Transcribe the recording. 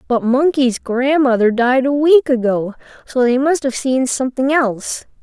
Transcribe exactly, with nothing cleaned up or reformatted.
But Monkey's grandmother died a week ago, so they must have seen something else.